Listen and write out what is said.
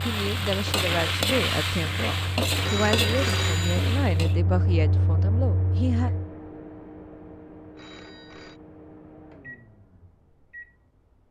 He knew that I should arrive today at 10 o'clock. He was waiting for me at 9 at the Barrière de Fontainebleau. He had...